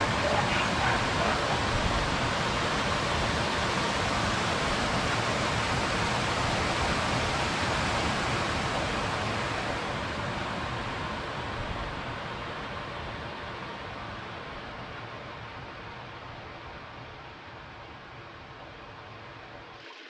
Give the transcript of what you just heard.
(no speech)